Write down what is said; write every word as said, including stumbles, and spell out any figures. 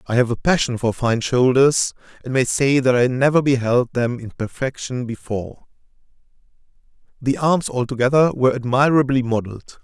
I have a passion for fine shoulders and may say that I never beheld them in perfection before. The arms altogether were admirably modelled.